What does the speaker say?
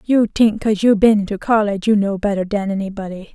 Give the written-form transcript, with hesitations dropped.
You think 'cause you've been to college you know better than anybody.